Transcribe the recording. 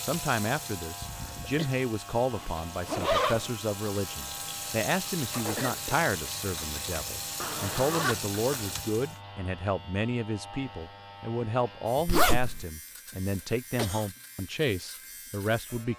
Sometime after this, Jim Hay was called upon by some professors of religion. They asked him if he was not tired of serving the devil, and told him that the Lord was good and had helped many of his people, and would help all who asked him, and then take them home and chase. The rest would be